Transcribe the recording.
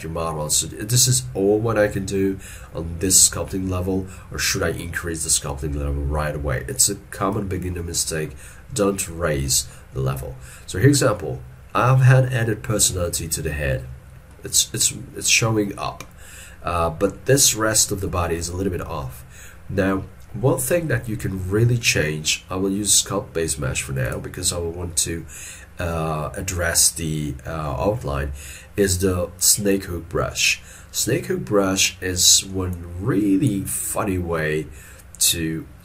your model. So this is all what I can do on this sculpting level, or should I increase the sculpting level right away? It's a common beginner mistake. Don't raise the level. So for example, I've had added personality to the head. It's showing up, but this rest of the body is a little bit off. Now, one thing that you can really change, I will use Sculpt Base Mesh for now because I will want to address the outline, is the snake hook brush. Snake hook brush is one really funny way to